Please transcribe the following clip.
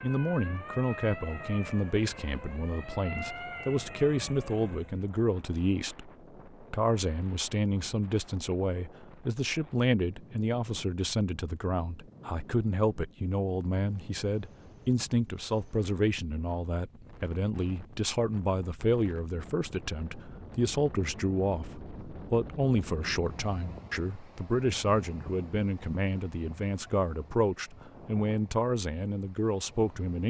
In the morning, Colonel Capo came from the base camp in one of the planes that was to carry Smith Oldwick and the girl to the east. Tarzan was standing some distance away as the ship landed and the officer descended to the ground. "I couldn't help it, you know, old man," he said. "Instinct of self-preservation and all that." Evidently, disheartened by the failure of their first attempt, the assaulters drew off, but only for a short time. The British sergeant who had been in command of the advance guard approached, and when Tarzan and the girl spoke to him in